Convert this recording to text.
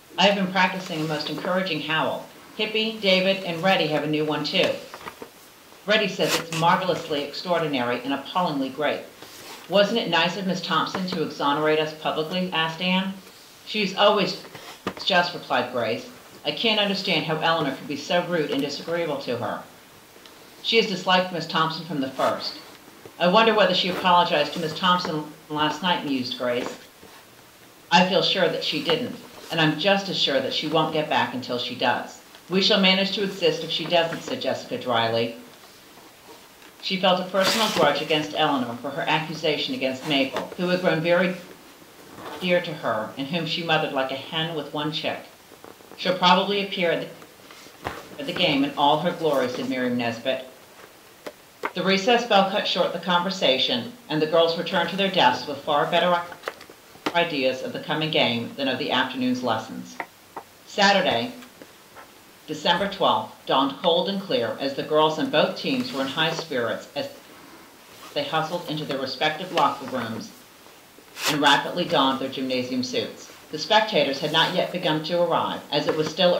I have been practicing a most encouraging howl. Hippie, David, and Reddy have a new one too. Reddy says it's marvelously extraordinary and appallingly great. Wasn't it nice of Miss Thompson to exonerate us publicly? Asked Anne. She's always just, replied Grace. I can't understand how Eleanor could be so rude and disagreeable to her. She has disliked Miss Thompson from the first. I wonder whether she apologized to Miss Thompson last night, mused Grace. I feel sure that she didn't, and I'm just as sure that she won't get back until she does. We shall manage to exist if she doesn't, said Jessica dryly. She felt a personal grudge against Eleanor for her accusation against Mabel, who had grown very dear to her and whom she mothered like a hen with one chick. She'll probably appear at the game in all her glory, said Miriam Nesbit. The recess bell cut short the conversation, and the girls returned to their desks with far better ideas of the coming game than of the afternoon's lessons. Saturday, December 12th, dawned cold and clear as the girls on both teams were in high spirits as they hustled into their respective locker rooms and rapidly donned their gymnasium suits. The spectators had not yet begun to arrive, as it was still